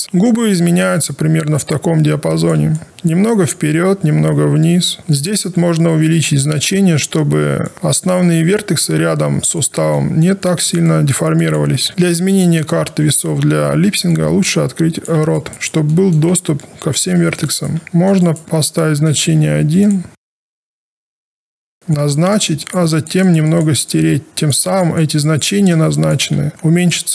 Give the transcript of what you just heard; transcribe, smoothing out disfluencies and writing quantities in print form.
Губы изменяются примерно в таком диапазоне. Немного вперед, немного вниз. Здесь вот можно увеличить значение, чтобы основные вертексы рядом с суставом не так сильно деформировались. Для изменения карты весов для липсинга лучше открыть рот, чтобы был доступ ко всем вертексам. Можно поставить значение 1, назначить, а затем немного стереть. Тем самым эти значения назначенные уменьшатся.